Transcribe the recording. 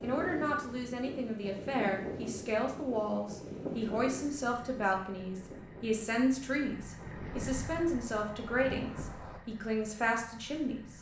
In order not to lose anything of the affair, he scales the walls, he hoists himself to balconies, he ascends trees, he suspends himself to gratings, he clings fast to chimneys.